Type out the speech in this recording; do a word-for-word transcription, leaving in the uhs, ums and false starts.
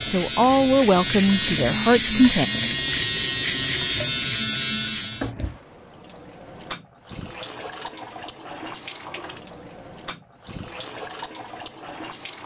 so all were welcome to their heart's content.